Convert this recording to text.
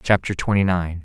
Chapter 29.